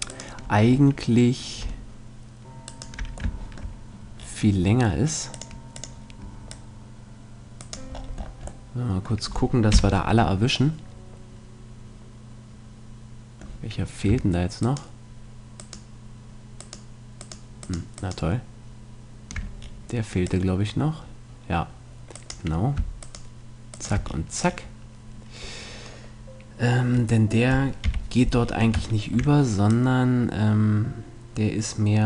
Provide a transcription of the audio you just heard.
eigentlich viel länger ist. Mal kurz gucken, dass wir da alle erwischen. Welcher fehlt denn da jetzt noch? Na toll. Der fehlte, glaube ich, noch. Ja, genau. Zack und zack. Denn der geht dort eigentlich nicht über, sondern der ist mehr